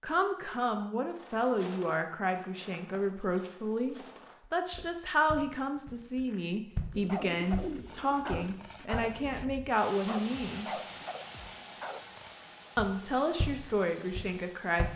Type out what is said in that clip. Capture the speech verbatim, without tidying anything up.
"Come, come, what a fellow you are!" cried Grushenka reproachfully. "That's just how he comes to see me. He begins talking, and I can't make out what he means." "Come, tell us your story," Grushenka cried